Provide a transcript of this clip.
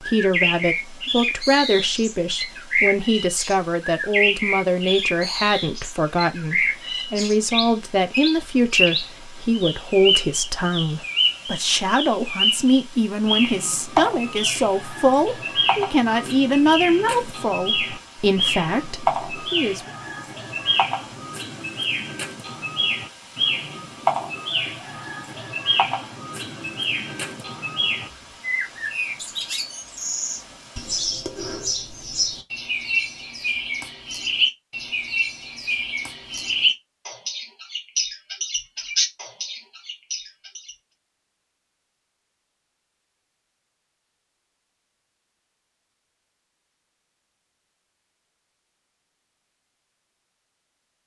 Peter Rabbit looked rather sheepish when he discovered that Old Mother Nature hadn't forgotten, and resolved that in the future he would hold his tongue. "But Shadow hunts me even when his stomach is so full he cannot eat another mouthful. In fact, he is..."